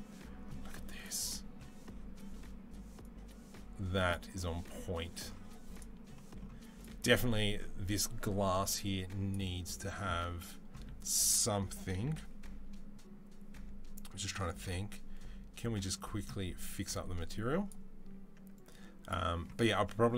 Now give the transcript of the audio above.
Look at this. That is on point. Definitely this glass here needs to have something. I'm just trying to think. Can we just quickly fix up the material? But yeah, I'll probably